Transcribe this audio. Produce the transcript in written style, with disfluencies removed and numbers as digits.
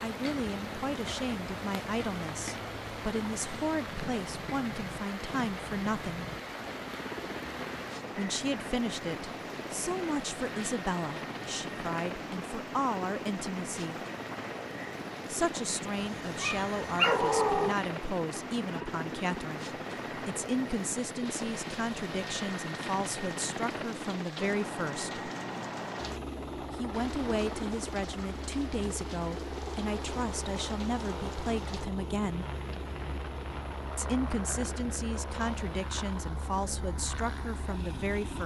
I really am quite ashamed of my idleness, but in this horrid place one can find time for nothing." When she had finished it, "So much for Isabella," she cried, "and for all our intimacy." Such a strain of shallow artifice could not impose even upon Catherine. Its inconsistencies, contradictions, and falsehoods struck her from the very first. "He went away to his regiment 2 days ago, and I trust I shall never be plagued with him again." Its inconsistencies, contradictions, and falsehoods struck her from the very first.